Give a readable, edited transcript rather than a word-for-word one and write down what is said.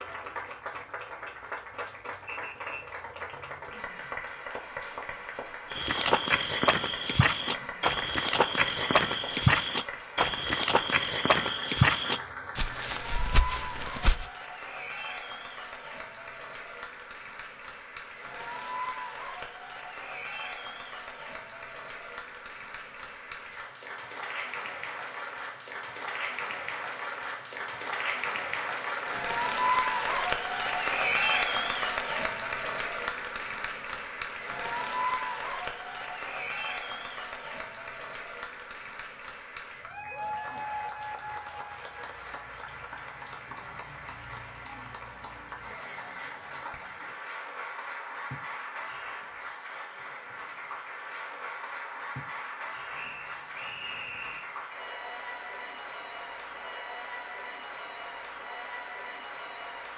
(no speech)